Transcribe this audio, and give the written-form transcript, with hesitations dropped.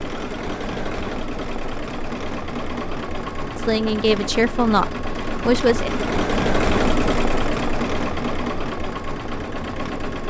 sling and gave a cheerful knock, which was